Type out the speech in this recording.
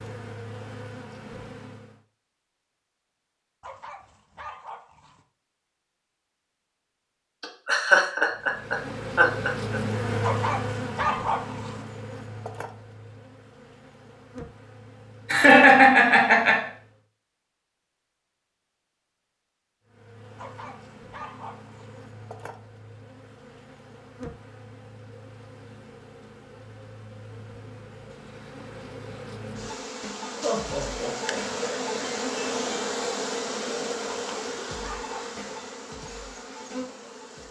(no speech)